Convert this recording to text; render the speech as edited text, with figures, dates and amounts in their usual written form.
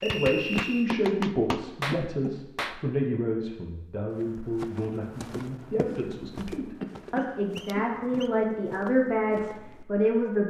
Anyway, she soon showed me books, letters from Lady Rose, from Dalrymple, Lord Lackington. The evidence was complete. Exactly like the other bags, but it was the